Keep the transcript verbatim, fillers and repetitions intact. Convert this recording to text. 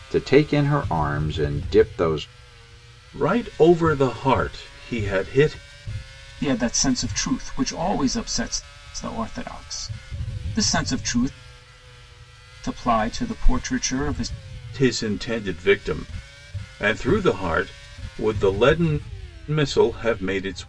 to take in her arms and dip those... Right over the heart he had hit. He had that sense of truth which always upsets the orthodox. This sense of truth applied to the portraiture of his, his intended victim, and through the heart would the leaden missile have made its